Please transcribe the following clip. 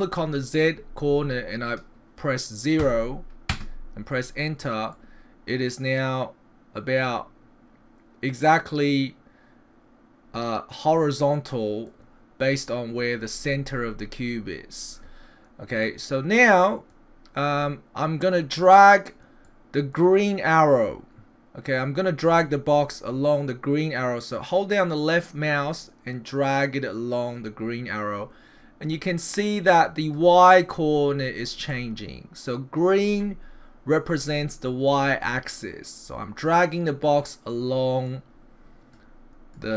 click on the Z coordinate and I press 0 and press enter, it is now about exactly horizontal based on where the center of the cube is. Okay, so now I'm gonna drag the green arrow. Okay, I'm gonna drag the box along the green arrow. So hold down the left mouse and drag it along the green arrow, and you can see that the Y coordinate is changing. So green represents the Y axis. So I'm dragging the box along